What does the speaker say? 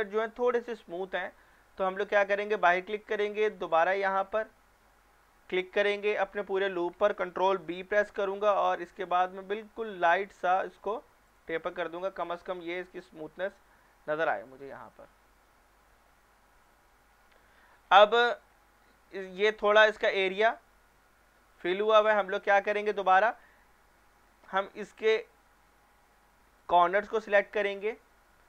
जो है थोड़े से स्मूथ हैं, तो हम लोग क्या करेंगे, बाहर क्लिक करेंगे, दोबारा यहाँ पर क्लिक करेंगे अपने पूरे लूप पर, कंट्रोल B प्रेस करूँगा और इसके बाद मैं बिल्कुल लाइट सा इसको टेपर कर दूंगा, कम से कम ये इसकी स्मूथनेस नज़र आए मुझे यहाँ पर। अब ये थोड़ा इसका एरिया फिल हुआ हुआ है, हम लोग क्या करेंगे, दोबारा हम इसके कॉर्नर्स को सिलेक्ट करेंगे